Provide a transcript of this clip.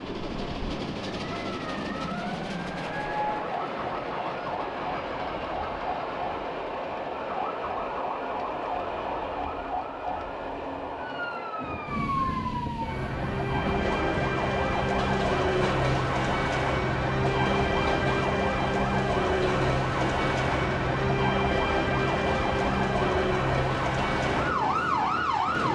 (no speech)